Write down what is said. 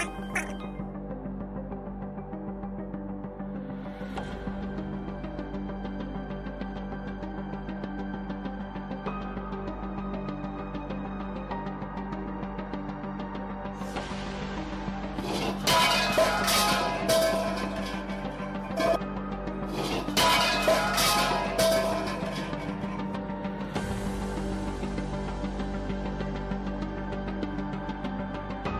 (no speech)